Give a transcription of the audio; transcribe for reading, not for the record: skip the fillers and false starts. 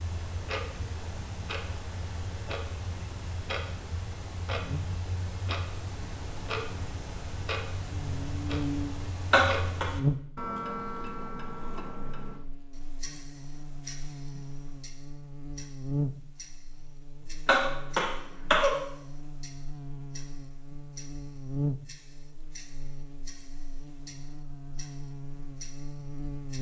(no speech)